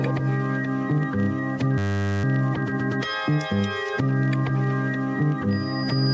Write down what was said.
(no speech)